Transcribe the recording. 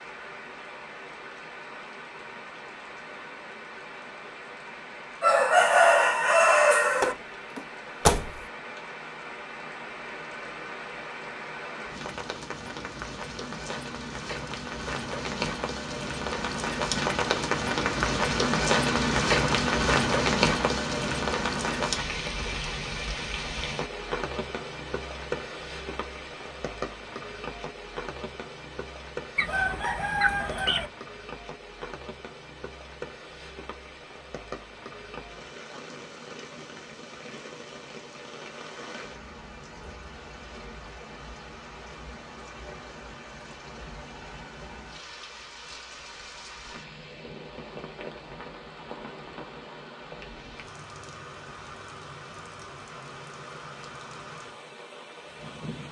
(no speech)